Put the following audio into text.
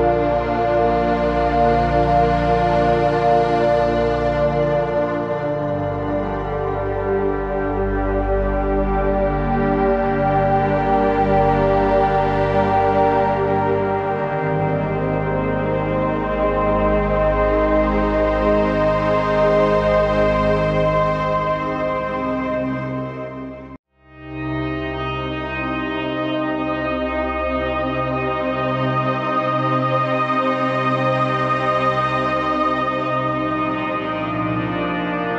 (no speech)